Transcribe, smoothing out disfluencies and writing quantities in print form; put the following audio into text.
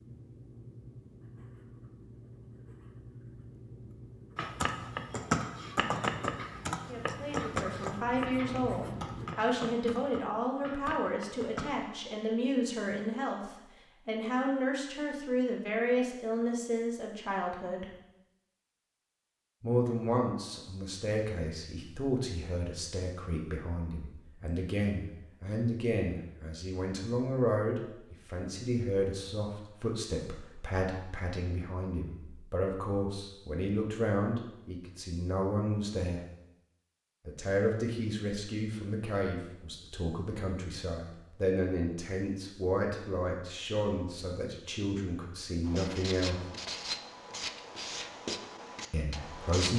She had played with her from 5 years old, how she had devoted all her powers to attach and amuse her in health, and how nursed her through the various illnesses of childhood. More than once on the staircase he thought he heard a stair creak behind him, and again as he went along the road he fancied he heard a soft footstep padding behind him. But of course, when he looked round, he could see no one was there. The tale of Dickie's rescue from the cave was the talk of the countryside. Then an intense white light shone so that the children could see nothing else. Again, closing